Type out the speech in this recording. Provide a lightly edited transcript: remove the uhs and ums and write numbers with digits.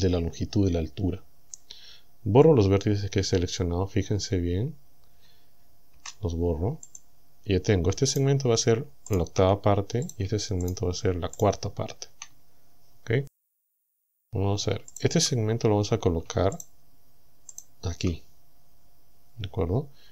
de la longitud y la altura. Borro los vértices que he seleccionado, fíjense bien, los borro. Y ya tengo, este segmento va a ser la octava parte y este segmento va a ser la cuarta parte. ¿Ok? Vamos a ver, este segmento lo vamos a colocar aquí. ¿De acuerdo?